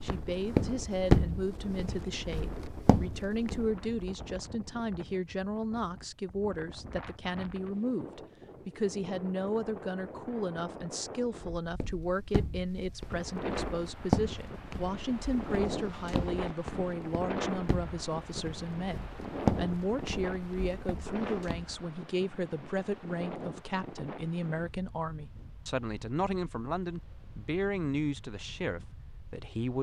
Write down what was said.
She bathed his head and moved him into the shade, returning to her duties just in time to hear General Knox give orders that the cannon be removed, because he had no other gunner cool enough and skillful enough to work it in its present exposed position. Washington praised her highly and before a large number of his officers and men, and more cheering re-echoed through the ranks when he gave her the brevet rank of captain in the American Army. Suddenly to Nottingham from London, bearing news to the sheriff that he was